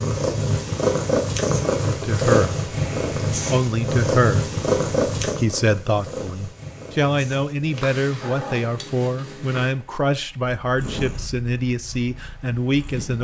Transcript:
To her. Only to her, he said thoughtfully. Shall I know any better what they are for, when I am crushed by hardships and idiocy, and weak as an